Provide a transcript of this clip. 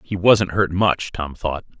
He wasn't hurt much, Tom thought.